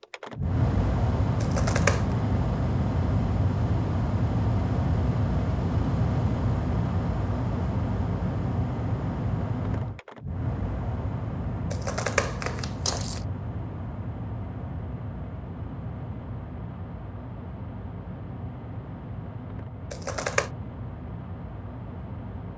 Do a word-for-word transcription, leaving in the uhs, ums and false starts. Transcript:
(no speech)